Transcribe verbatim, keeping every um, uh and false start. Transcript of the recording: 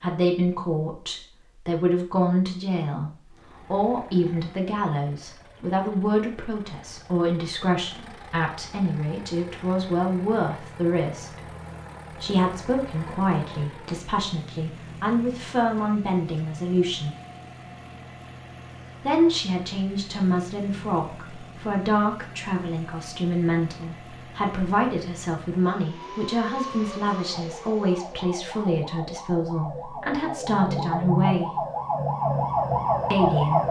Had they been caught, they would have gone to jail, or even to the gallows, without a word of protest or indiscretion. At any rate, it was well worth the risk. She had spoken quietly, dispassionately, and with firm, unbending resolution. Then she had changed her muslin frock for a dark travelling costume and mantle, had provided herself with money, which her husband's lavishness always placed fully at her disposal, and had started on her way. Alien.